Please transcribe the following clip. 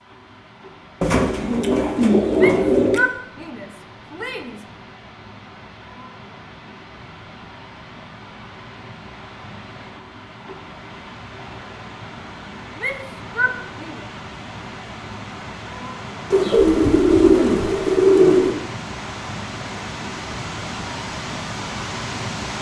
Your penis, please.